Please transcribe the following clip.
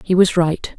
He was right.